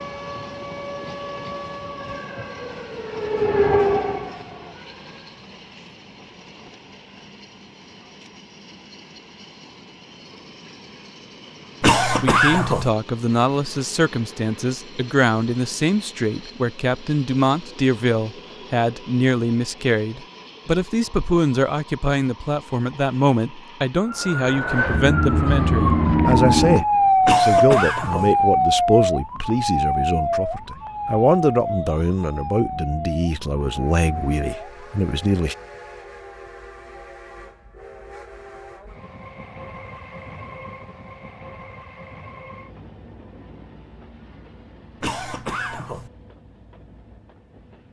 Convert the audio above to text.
We came to talk of the Nautilus's circumstances aground in the same strait where Captain Dumont d'Urville had nearly miscarried. But if these Papuans are occupying the platform at that moment, I don't see how you can prevent them from entering. As I say, Sir Gilbert will make what disposally pleases of his own property. I wandered up and down and about Dundee till I was leg weary, and it was nearly